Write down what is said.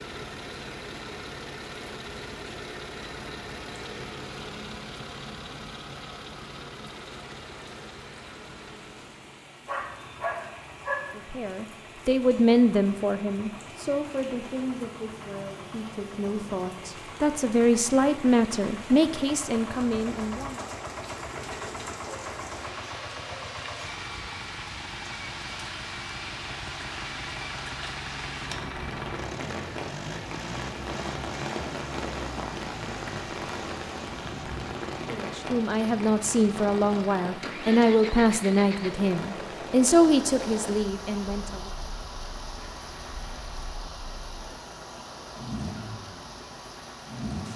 They would mend them for him. So for the things of this world he took no thought. That's a very slight matter. Make haste and come in and watch. Whom I have not seen for a long while, and I will pass the night with him. And so he took his leave and went away.